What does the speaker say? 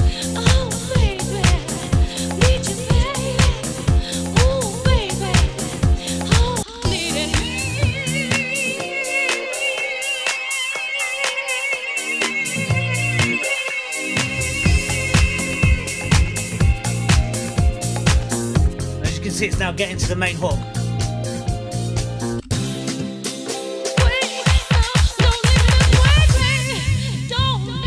It's now getting to the main hook.